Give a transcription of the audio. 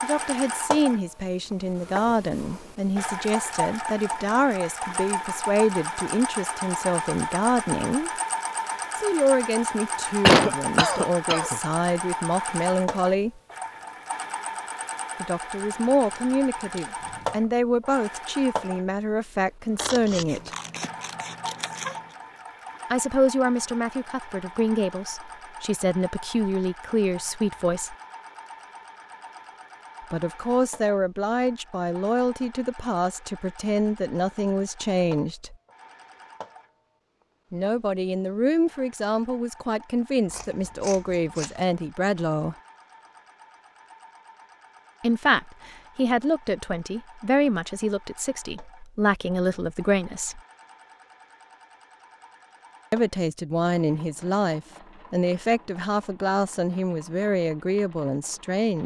The doctor had seen his patient in the garden, and he suggested that if Darius could be persuaded to interest himself in gardening... So you're against me too, Mr. Orgreave sighed with mock melancholy. The doctor was more communicative, and they were both cheerfully matter-of-fact concerning it. "I suppose you are Mr. Matthew Cuthbert of Green Gables," she said in a peculiarly clear, sweet voice. But of course they were obliged by loyalty to the past to pretend that nothing was changed. Nobody in the room, for example, was quite convinced that Mr. Orgreave was anti-Bradlaugh. In fact, he had looked at 20 very much as he looked at 60, lacking a little of the greyness. Never tasted wine in his life, and the effect of half a glass on him was very agreeable and strange.